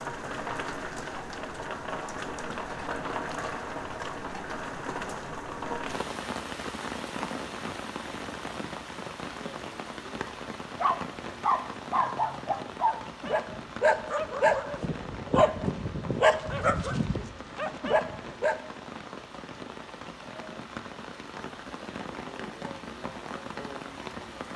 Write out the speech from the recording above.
(no speech)